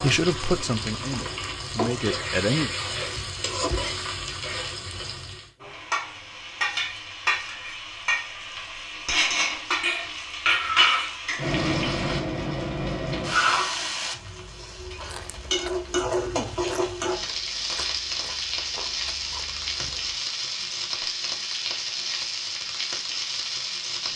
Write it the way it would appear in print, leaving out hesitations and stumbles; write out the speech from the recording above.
He should have put something in it to make it at any...